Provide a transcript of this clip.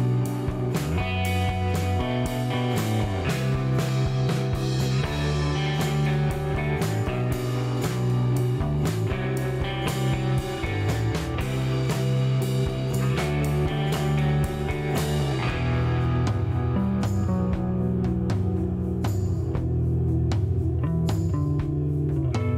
(no speech)